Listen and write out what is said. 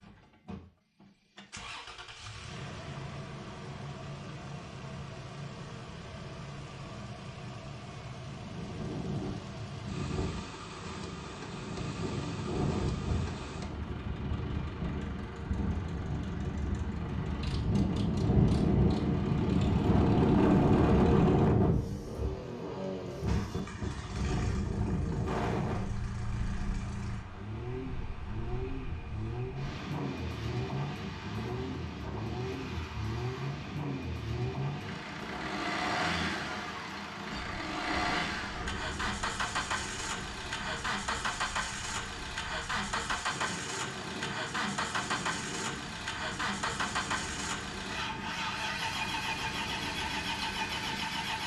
(no speech)